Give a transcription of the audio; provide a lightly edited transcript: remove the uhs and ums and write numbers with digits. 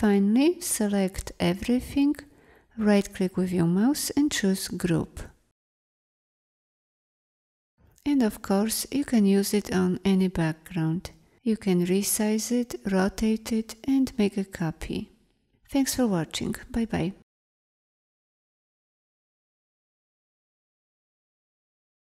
Finally, select everything, right-click with your mouse and choose Group. And of course, you can use it on any background. You can resize it, rotate it, and make a copy. Thanks for watching. Bye-bye.